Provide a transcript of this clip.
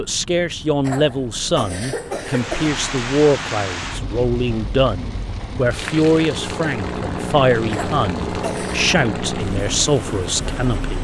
But scarce yon level sun can pierce the war clouds rolling dun, where furious Frank and fiery Hun shout in their sulphurous canopy.